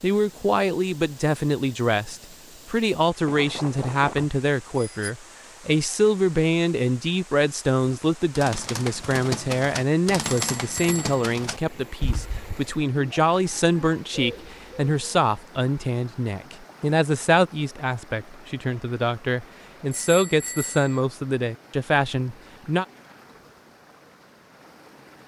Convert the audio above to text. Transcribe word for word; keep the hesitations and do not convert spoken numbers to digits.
They were quietly but definitely dressed. Pretty alterations had happened to their coiffure. A silver band and deep red stones lit the dusk of Miss Gramont's hair, and a necklace of the same coloring kept the peace between her jolly sunburnt cheek and her soft, untanned neck. It has a southeast aspect, she turned to the doctor, and so gets the sun most of the day. A fashion, not